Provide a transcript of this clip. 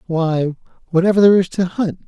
Why, whatever there is to hunt.